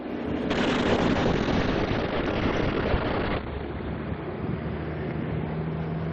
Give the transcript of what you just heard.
(no speech)